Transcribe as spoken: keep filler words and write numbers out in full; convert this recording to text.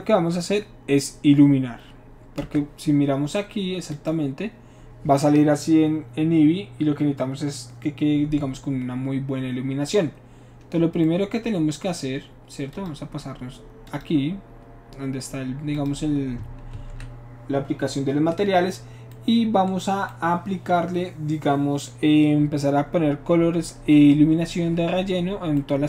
Lo que vamos a hacer es iluminar, porque si miramos aquí exactamente va a salir así en, en Eevee, y lo que necesitamos es que quede, digamos, con una muy buena iluminación. Entonces lo primero que tenemos que hacer, ¿cierto? Vamos a pasarnos aquí donde está el, digamos el, la aplicación de los materiales, y vamos a aplicarle, digamos, eh, empezar a poner colores e iluminación de relleno en todas